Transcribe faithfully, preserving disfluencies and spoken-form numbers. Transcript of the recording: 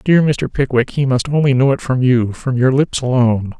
Dear Mister Pickwick, he must only know it from you, from your lips alone.